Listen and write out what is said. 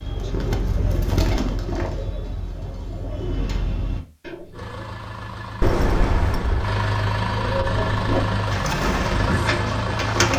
(no speech)